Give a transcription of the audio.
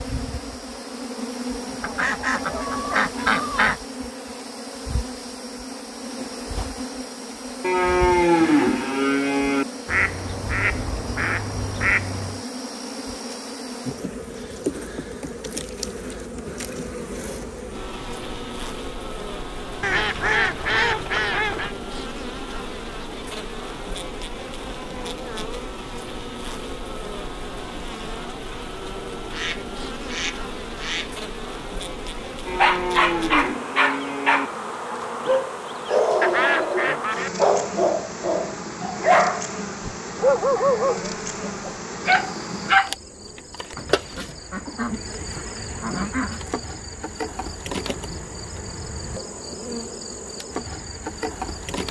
(no speech)